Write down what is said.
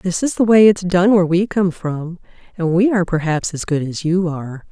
This is the way it's done where we come from, and we are perhaps as good as you are.